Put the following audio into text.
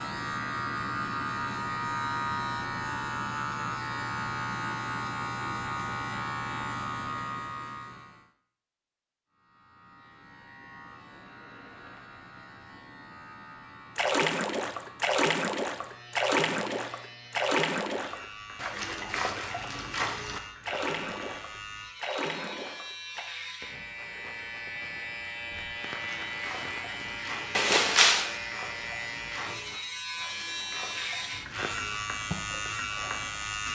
(no speech)